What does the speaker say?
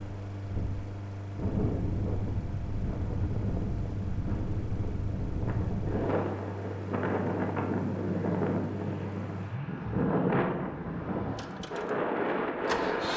(no speech)